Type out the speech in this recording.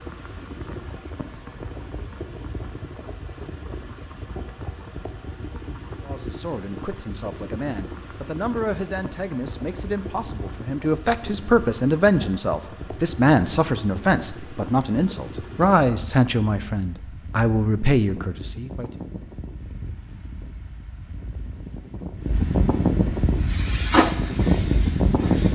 Draws his sword and quits himself like a man, but the number of his antagonists makes it impossible for him to effect his purpose and avenge himself. This man suffers an offense, but not an insult. Rise, Sancho, my friend. I will repay your courtesy by...